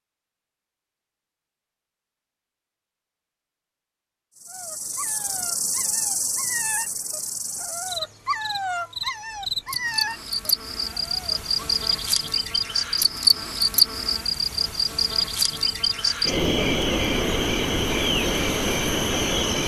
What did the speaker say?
(no speech)